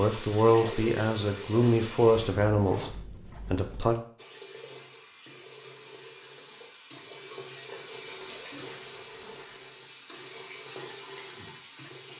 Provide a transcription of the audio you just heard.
Let the world be as a gloomy forest of animals, and a plot.